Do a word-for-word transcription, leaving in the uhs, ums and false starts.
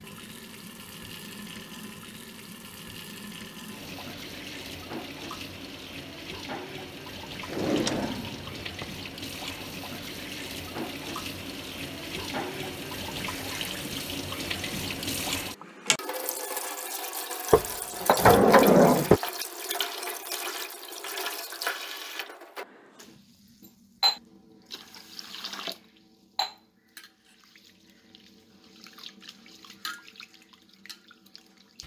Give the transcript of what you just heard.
(no speech)